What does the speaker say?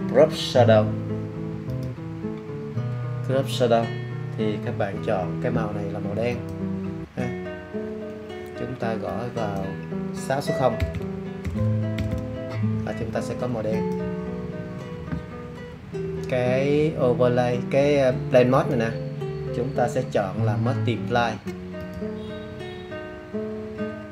Crop Shadow thì các bạn chọn cái màu này là màu đen. Chúng ta gõ vào 6 số 0 và chúng ta sẽ có màu đen. Cái overlay, cái blend mode này nè, chúng ta sẽ chọn là multiply.